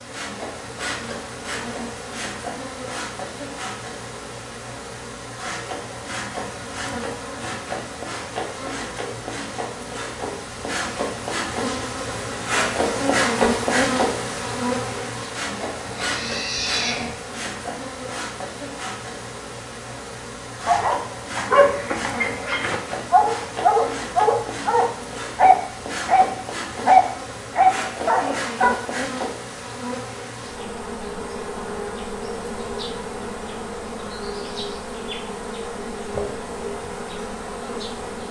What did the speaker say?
(no speech)